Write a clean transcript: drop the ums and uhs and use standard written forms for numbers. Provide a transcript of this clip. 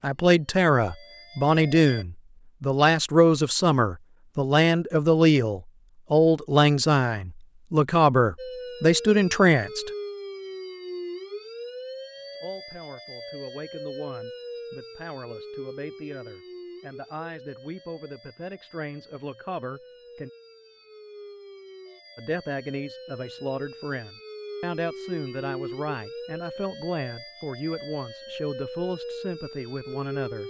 I played Tara, Bonnie Doon, The Last Rose of Summer, The Land of the Leal, Old Lang Syne, Le Cauber. They stood entranced, all-powerful to awaken the one, but powerless to abate the other, and the eyes that weep over the pathetic strains of Le Cauber can the death agonies of a slaughtered friend. I found out soon that I was right, and I felt glad, for you at once showed the fullest sympathy with one another.